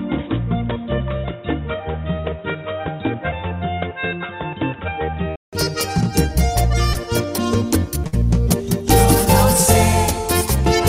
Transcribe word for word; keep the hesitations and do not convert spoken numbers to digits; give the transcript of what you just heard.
(no speech)